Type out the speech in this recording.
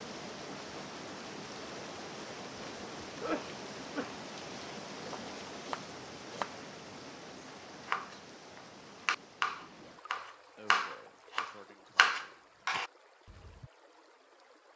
(no speech)